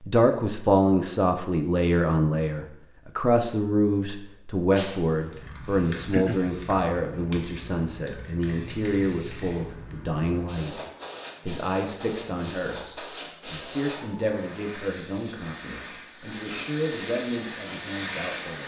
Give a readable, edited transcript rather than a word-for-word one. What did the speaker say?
Dark was falling softly, layer on layer. Across the roofs to westward burned the smoldering fire of the winter sunset, and the interior was full of the dying light. His eyes fixed on hers, a fierce endeavor to give her his own confidence, and to assure the remnants of his own doubtfulness.